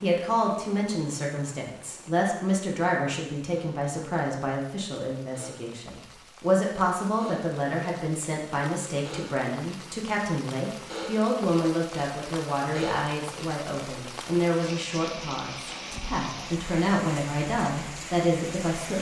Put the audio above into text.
He had called to mention the circumstance, lest Mr. Driver should be taken by surprise by official investigation. Was it possible that the letter had been sent by mistake to Brandon, to Captain Blake? The old woman looked up with her watery eyes wide open, and there was a short pause. It would turn out whenever I die. That is, if I slip